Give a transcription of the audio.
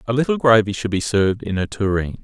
A little gravy should be served in a tureen.